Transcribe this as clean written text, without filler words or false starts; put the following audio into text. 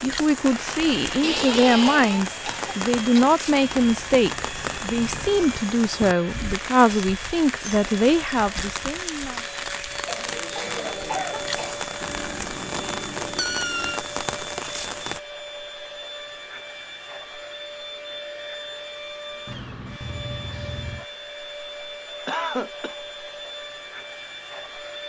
If we could see into their minds, they do not make a mistake. They seem to do so because we think that they have the same